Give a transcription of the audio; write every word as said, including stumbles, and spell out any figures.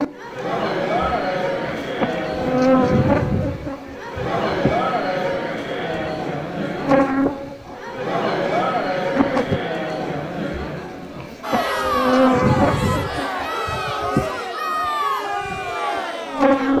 Wow.